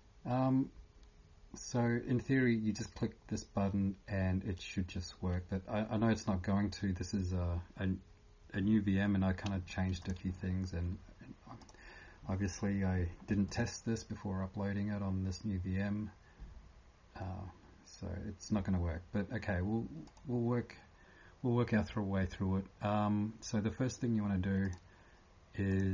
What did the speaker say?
So in theory, you just click this button and it should just work, but I know it's not going to. This is a new VM, and I kind of changed a few things, and obviously I didn't test this before uploading it on this new VM, so it's not going to work. But okay, we'll work our way through it. So the first thing you want to do is